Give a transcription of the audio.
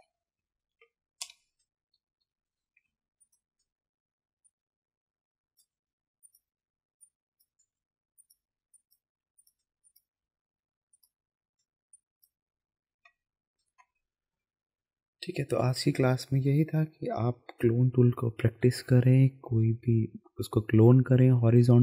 ठीक है, तो आज की क्लास में यही था कि आप क्लोन टूल को प्रैक्टिस करें, कोई भी उसको क्लोन करें हॉरिजॉन्टल